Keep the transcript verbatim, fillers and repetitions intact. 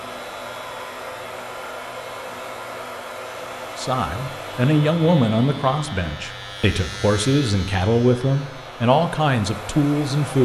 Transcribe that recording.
and a young woman on the crossbench. They took horses and cattle with them, and all kinds of tools and food.